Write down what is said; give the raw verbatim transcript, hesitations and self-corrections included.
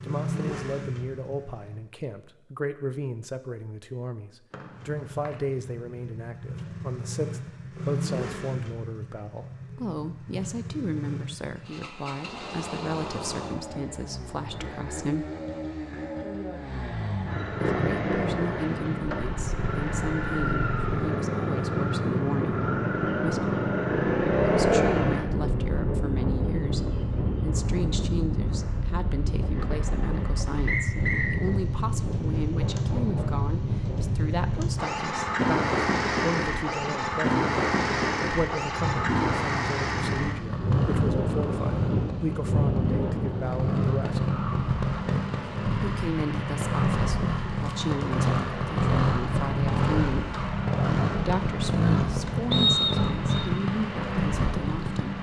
Demosthenes led them near to Olpae and encamped, a great ravine separating the two armies. During five days they remained inactive. On the sixth, both sides formed an order of battle. Oh, yes, I do remember, sir, he replied, as the relative circumstances flashed across him. With great personal inconvenience and some pain, for he was always worse in the morning. Mister It was true I had left Europe for many years, and strange changes had been taking place in medical science. The only possible way in which it can have gone is through that post office. One of the two generals present went with a company to defend the village of Seleucia, which was fortified. Lycophron ordained to give battle to the rest. Who came into this office while champions of the cathedral on Friday afternoon? The doctor sworn scorn substance, and he consulted often.